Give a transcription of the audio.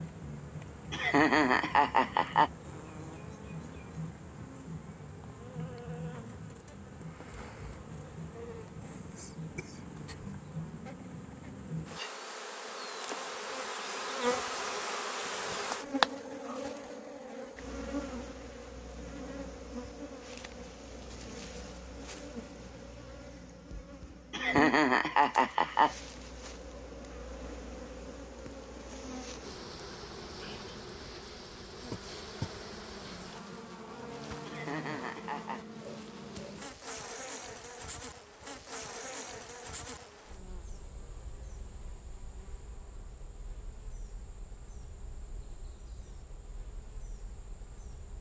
(no speech)